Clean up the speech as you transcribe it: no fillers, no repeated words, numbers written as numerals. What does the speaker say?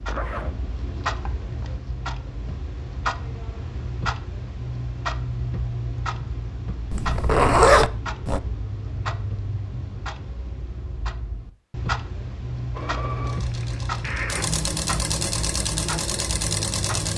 (no speech)